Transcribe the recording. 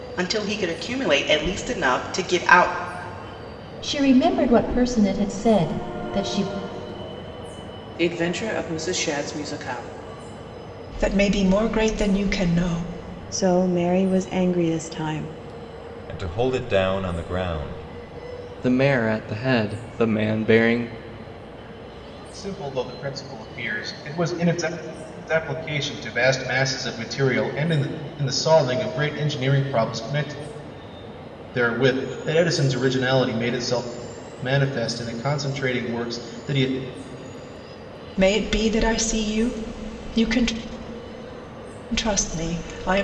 until he could accumulate at least enough to get out. She remembered what Percinet had said, that she... The Adventure of Mrs. Shadd's Musicale. That may be more great than you can know. So Mary was angry this time. And to hold it down on the ground. The mayor at the head, the man bearing... Simple though the principle appears, it was in its application to vast masses of material and in the solving of great engineering problems connected therewith that Edison's originality made itself manifest in the concentrating works that he had... May it be that I see you? You can trust me.